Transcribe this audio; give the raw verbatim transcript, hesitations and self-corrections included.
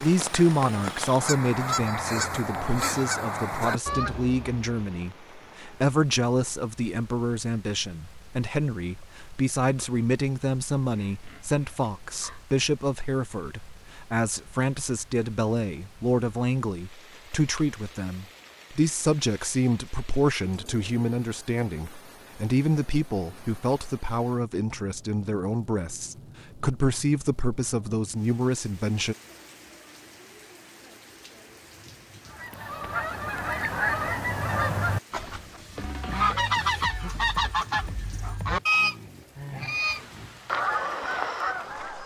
These two monarchs also made advances to the princes of the Protestant League in Germany, ever jealous of the emperor's ambition, and Henry, besides remitting them some money, sent Fox, Bishop of Hereford, as Francis did Belay, Lord of Langley, to treat with them. These subjects seemed proportioned to human understanding, and even the people, who felt the power of interest in their own breasts, could perceive the purpose of those numerous inventions.